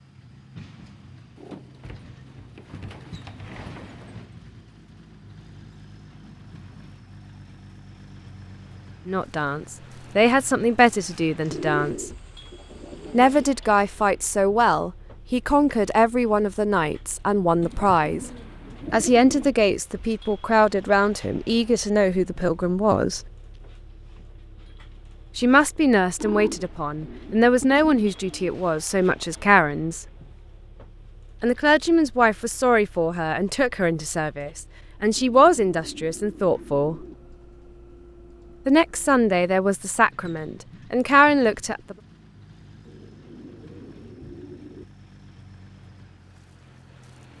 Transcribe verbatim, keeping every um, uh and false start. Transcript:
Not dance. They had something better to do than to dance. Never did Guy fight so well. He conquered every one of the knights and won the prize. As he entered the gates, the people crowded round him, eager to know who the pilgrim was. She must be nursed and waited upon, and there was no one whose duty it was so much as Karen's. And the clergyman's wife was sorry for her and took her into service, and she was industrious and thoughtful. The next Sunday there was the sacrament, and Karen looked at the